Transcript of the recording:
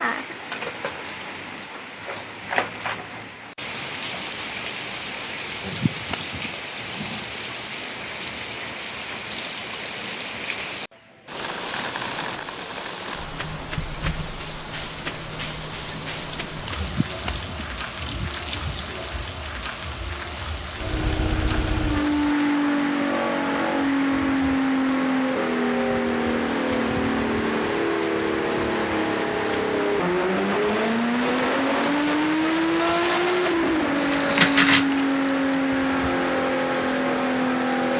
(no speech)